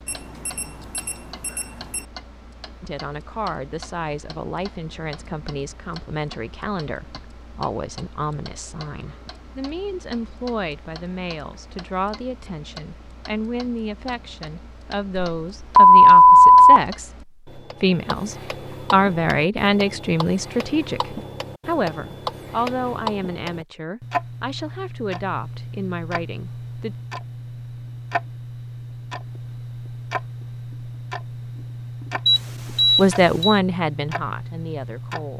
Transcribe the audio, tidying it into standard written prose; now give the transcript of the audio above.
On a card the size of a life insurance company's complimentary calendar, always an ominous sign. The means employed by the males to draw the attention and win the affection of those of the opposite sex, females, are varied and extremely strategic. However, although I am an amateur, I shall have to adopt, in my writing, the was that one had been hot and the other cold.